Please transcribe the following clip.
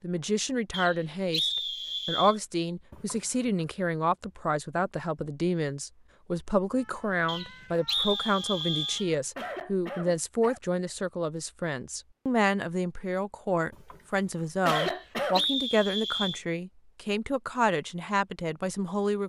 The magician retired in haste, and Augustine, who succeeded in carrying off the prize without the help of the demons, was publicly crowned by the proconsul Vindicius, who thenceforth joined the circle of his friends. Men of the imperial court, friends of his own, walking together in the country, came to a cottage inhabited by some holy